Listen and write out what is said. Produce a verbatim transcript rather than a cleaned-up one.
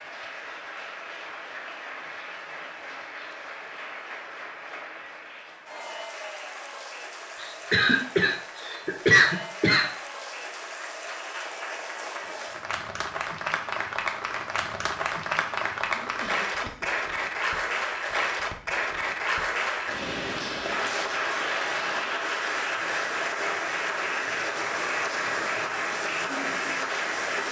(no speech)